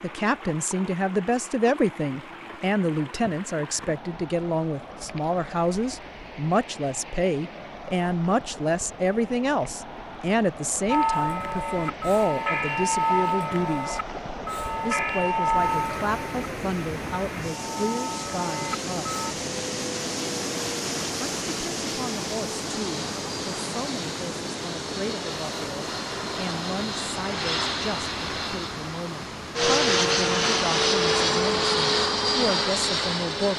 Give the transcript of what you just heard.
The captains seem to have the best of everything, and the lieutenants are expected to get along with smaller houses, much less pay, and much less everything else, and at the same time perform all of the disagreeable duties. This quake was like a clap of thunder out of a clear sky above. Much depends upon the horse, too, for so many horses are afraid of the buffalo and lunge sideways just at the critical moment. Connie was given to Dr. and Mrs. Anderson, who are guests of the Mogork